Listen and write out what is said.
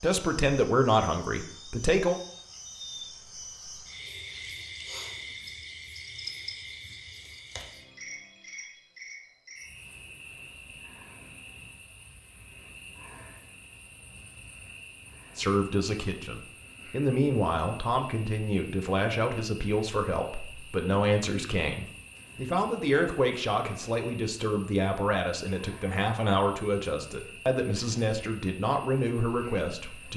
Just pretend that we're not hungry. Potato. Served as a kitchen. In the meanwhile, Tom continued to flash out his appeals for help, but no answers came. They found that the earthquake shock had slightly disturbed the apparatus, and it took them half an hour to adjust it. That Mrs. Nestor did not renew her request